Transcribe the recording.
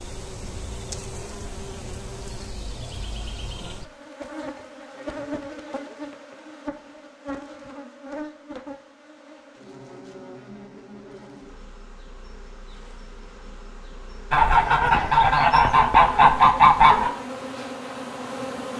(no speech)